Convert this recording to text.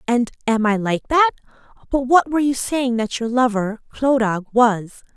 And am I like that? But what were you saying that your lover, Clodagh, was?